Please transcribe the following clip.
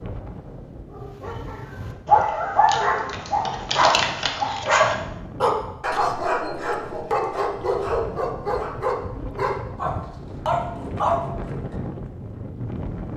(no speech)